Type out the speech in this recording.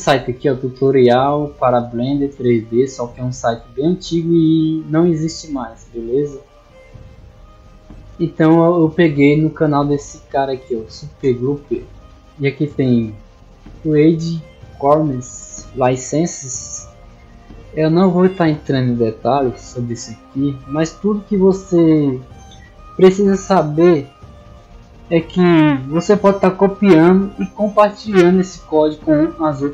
site aqui é o tutorial para Blender 3D, só que é um site bem antigo e não existe mais, beleza? Então eu peguei no canal desse cara aqui, o Supergroup, e aqui tem Creative Commons Licenses. Eu não vou estar entrando em detalhes sobre isso aqui, mas tudo que você precisa saber é que você pode estar copiando e compartilhando esse código com as outras